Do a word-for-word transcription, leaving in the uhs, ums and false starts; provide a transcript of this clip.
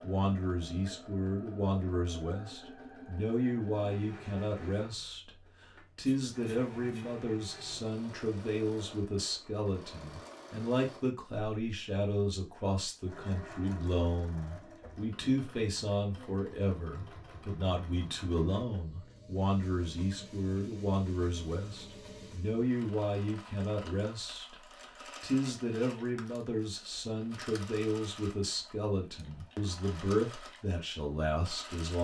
Wanderers eastward, wanderers west, know you why you cannot rest? 'Tis that every mother's son travails with a skeleton, and like the cloudy shadows across the country blown, we two face on forever, but not we two alone. Wanderers eastward, wanderers west, know you why you cannot rest? 'Tis that every mother's son travails with a skeleton, is the birth that shall last as long